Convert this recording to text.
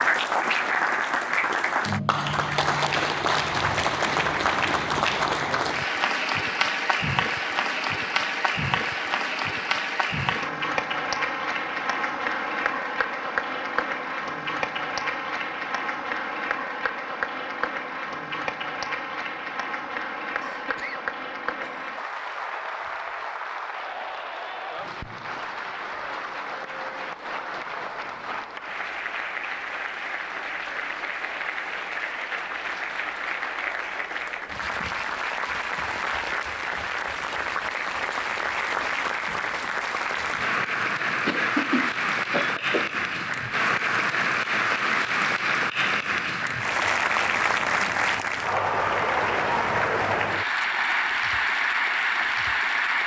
(no speech)